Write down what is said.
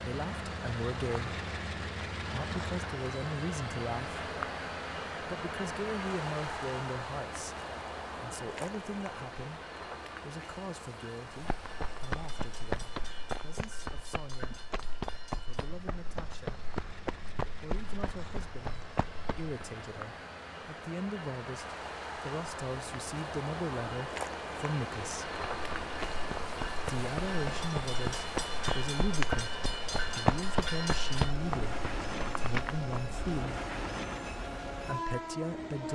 They laughed and were gay. Not because there was any reason to laugh, but because gaiety and mirth were in their hearts, and so everything that happened was a cause for gaiety and laughter to them. The presence of Sonia, of her beloved Natasha, or even of her husband, irritated her. At the end of August, the Rostovs received another letter from Nicholas. The adoration of others was a lubricant. The wheels of her machine needed to make them run freely. And Petya begged